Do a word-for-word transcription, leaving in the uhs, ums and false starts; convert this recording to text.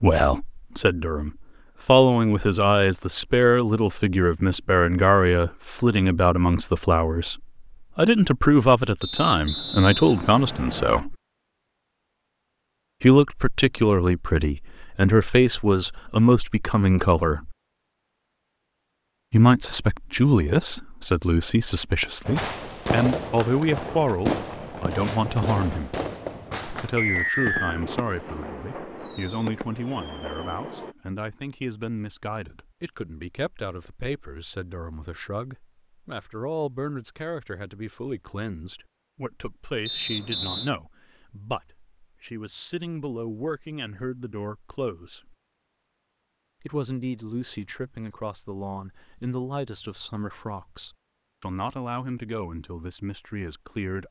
"Well," said Durham, following with his eyes the spare little figure of Miss Berengaria flitting about amongst the flowers. "I didn't approve of it at the time, and I told Coniston so." She looked particularly pretty, and her face was a most becoming color. "You might suspect Julius," said Lucy suspiciously, "and although we have quarreled, I don't want to harm him. To tell you the truth, I am sorry for the boy. He is only twenty-one, or thereabouts, and I think he has been misguided." "It couldn't be kept out of the papers," said Durham with a shrug. "After all, Bernard's character had to be fully cleansed." What took place she did not know, but she was sitting below working and heard the door close. It was indeed Lucy tripping across the lawn in the lightest of summer frocks. "I shall not allow him to go until this mystery is cleared